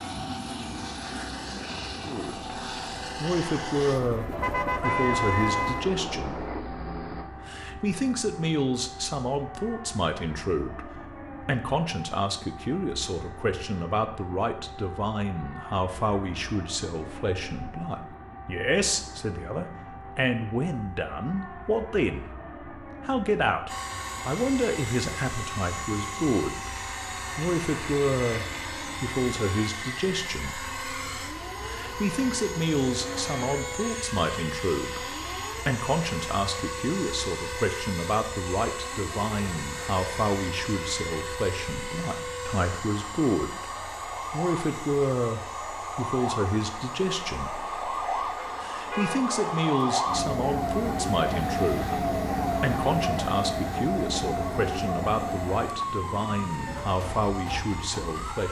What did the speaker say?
What if it were, if also his digestion? Methinks at meals some odd thoughts might intrude, and conscience ask a curious sort of question about the right divine, how far we should sell flesh and blood. Yes, said the other, and when done, what then? How get out? I wonder if his appetite was good, or if it were, if also his digestion. Methinks at meals some odd thoughts might intrude, and conscience ask a curious sort of question about the right divine, how far we should sell flesh and blood. Appetite was good, or if it were, if also his digestion. Methinks at meals some odd thoughts might intrude, and conscience ask a curious sort of question about the right divine, how far we should sell flesh